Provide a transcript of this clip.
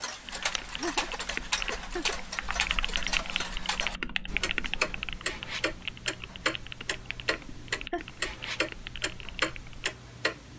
(no speech)